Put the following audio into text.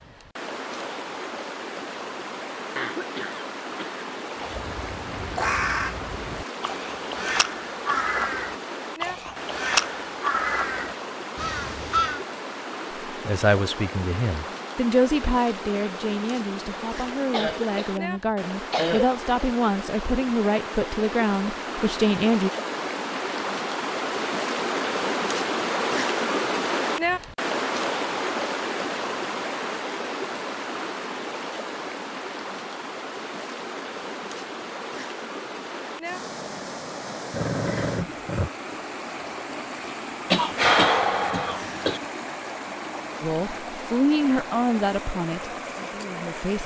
As I was speaking to him. Then Josie Pye dared Jane Andrews to hop on her left leg around the garden, without stopping once or putting her right foot to the ground, which Jane Andrews... flinging her arms out upon it, her face